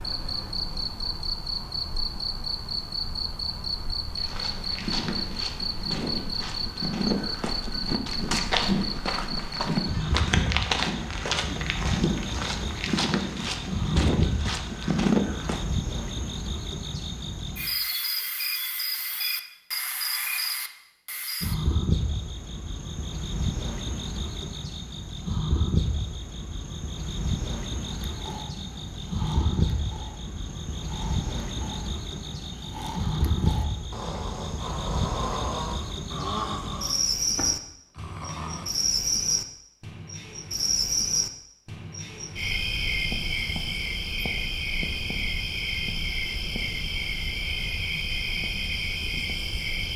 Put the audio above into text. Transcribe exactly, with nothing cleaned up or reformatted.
(no speech)